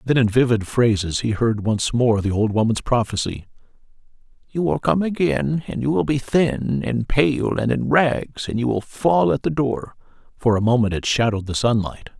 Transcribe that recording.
Then in vivid phrases he heard once more the old woman's prophecy. "You will come again, and you will be thin and pale and in rags, and you will fall at the door." For a moment it shadowed the sunlight.